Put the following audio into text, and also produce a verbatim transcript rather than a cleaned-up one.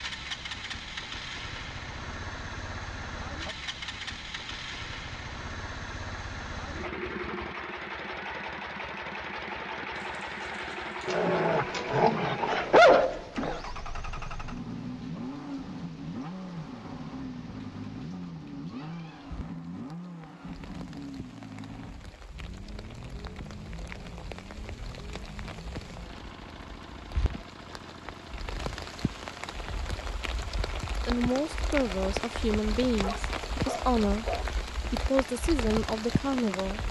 The most perverse of human beings, his honor. It was the season of the carnival.